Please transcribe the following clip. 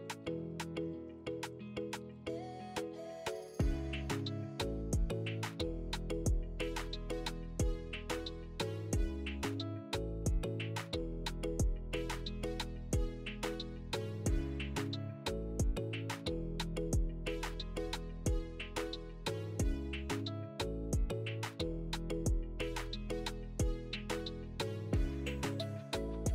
(no speech)